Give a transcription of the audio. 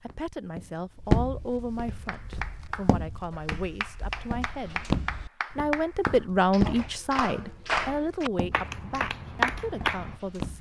I patted myself all over my front, from what I call my waist up to my head. Now I went a bit round each side, and a little way up the back, and I could account for the